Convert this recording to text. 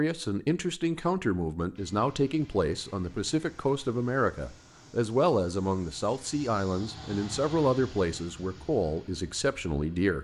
An interesting counter-movement is now taking place on the Pacific coast of America, as well as among the South Sea Islands and in several other places where coal is exceptionally dear.